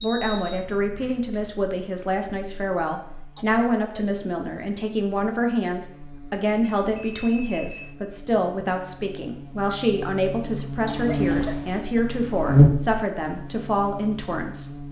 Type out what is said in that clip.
Lord Elmwood, after repeating to Miss Woodley his last night's farewell, now went up to Miss Milner, and taking one of her hands, again held it between his, but still without speaking, while she, unable to suppress her tears, as heretofore, suffered them to fall in torrents.